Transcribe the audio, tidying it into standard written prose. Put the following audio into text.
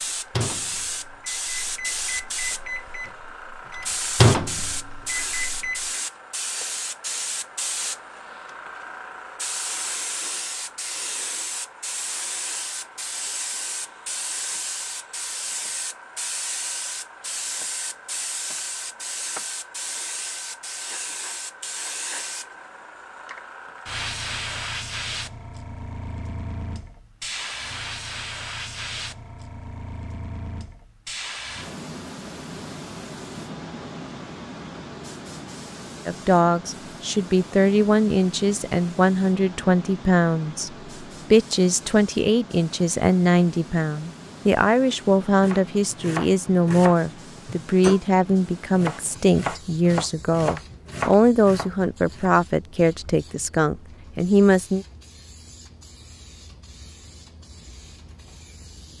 Of dogs should be 31 inches and 120 pounds. Bitches 28 inches and 90 pounds. The Irish Wolfhound of history is no more, the breed having become extinct years ago. Only those who hunt for profit care to take the skunk, and he must